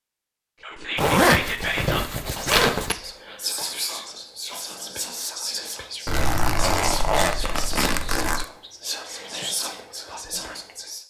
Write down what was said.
(no speech)